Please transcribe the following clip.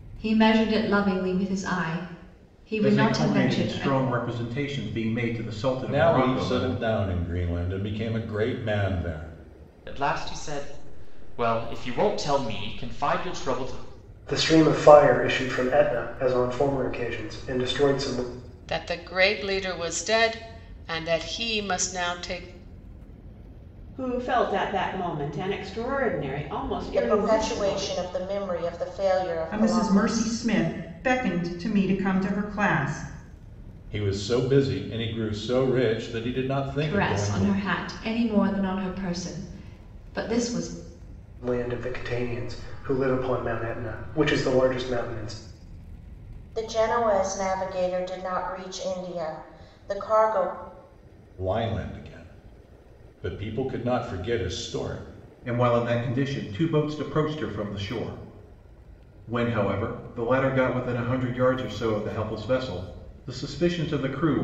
He measured it lovingly with his eye. He would not have ventured. Strong representations being made to the Sultan of Morocco. Now he settled down in Greenland and became a great man there. At last he said, "Well, if you won't tell me, confide your trouble to..." The stream of fire issued from Etna, as on former occasions, and destroyed some... That the great leader was dead, and that he must now take... Who felt at that moment an extraordinary, almost perpetuation of the memory of the failure of Mrs. Mercy Smith beckoned to me to come to her class. He was so busy and he grew so rich that he did not think of going on her hat any more than on her person. But this was land of the Catanians, who live upon Mount Etna, which is the largest mountain in... The Genoese navigator did not reach India. The cargo... Wineland again. But people could not forget his story. And while in that condition, 2 boats approached her from the shore. When, however, the latter got within 100 yards or so of the helpless vessel, the suspicions of the crew